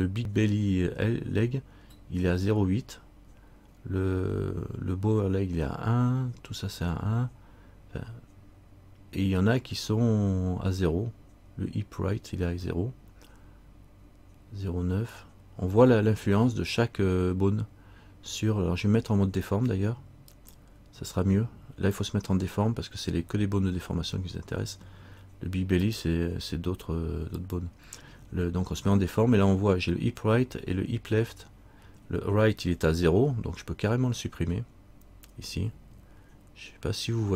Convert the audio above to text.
Le Big Belly Leg, il est à 0,8. Le Bower Leg, il est à 1. Tout ça, c'est à 1. Enfin, et il y en a qui sont à 0. Le Hip Right, il est à 0. 0,9. On voit l'influence de chaque bone sur... Alors, je vais me mettre en mode déforme, d'ailleurs. Ça sera mieux. Là, il faut se mettre en déforme parce que c'est que les bones de déformation qui nous intéressent. Le Big Belly, c'est d'autres bones. Donc, on se met en déforme. Et là, on voit, j'ai le Hip Right et le Hip Left. Le Right, il est à 0. Donc, je peux carrément le supprimer. Ici. Je ne sais pas si vous voyez.